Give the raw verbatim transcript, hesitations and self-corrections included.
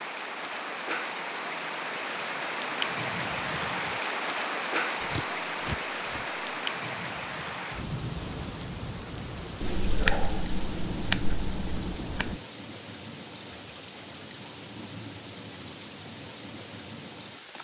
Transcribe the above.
(no speech)